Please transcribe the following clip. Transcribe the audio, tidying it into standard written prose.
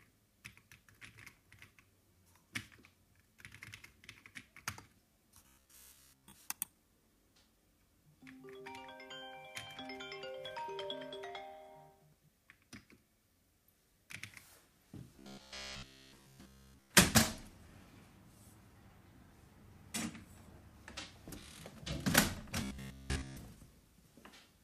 (no speech)